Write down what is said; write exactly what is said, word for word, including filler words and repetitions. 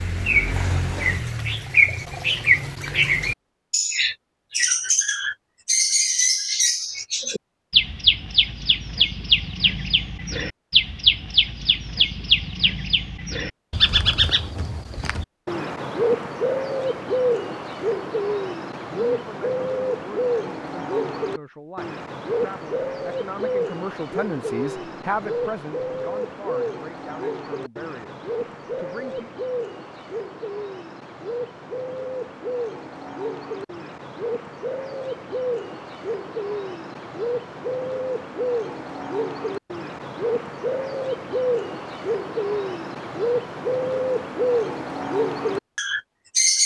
Life, travel, economic and commercial tendencies have at present gone far to break down external barriers. To bring people...